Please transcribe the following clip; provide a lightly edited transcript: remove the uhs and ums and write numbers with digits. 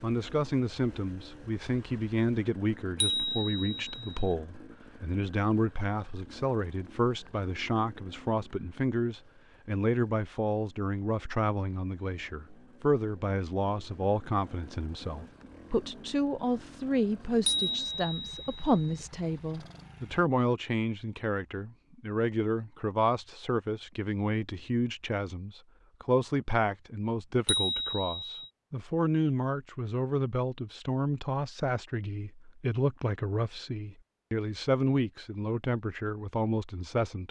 On discussing the symptoms, we think he began to get weaker just before we reached the pole, and then his downward path was accelerated first by the shock of his frostbitten fingers, and later by falls during rough traveling on the glacier, further by his loss of all confidence in himself. Put 2 or 3 postage stamps upon this table. The turmoil changed in character, irregular, crevassed surface giving way to huge chasms, closely packed and most difficult to cross. The forenoon march was over the belt of storm-tossed sastrugi. It looked like a rough sea. Nearly 7 weeks in low temperature with almost incessant